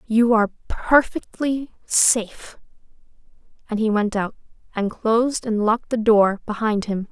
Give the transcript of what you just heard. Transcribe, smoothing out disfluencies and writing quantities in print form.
You are perfectly safe." And he went out and closed and locked the door behind him.